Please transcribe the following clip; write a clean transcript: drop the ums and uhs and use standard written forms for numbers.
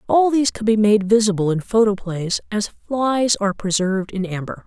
All these could be made visible in photoplays as flies are preserved in amber.